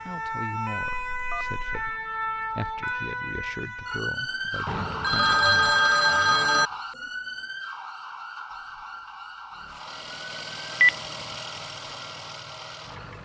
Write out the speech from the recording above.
I'll tell you more, said Figgy, after he had reassured the girl by being friendly.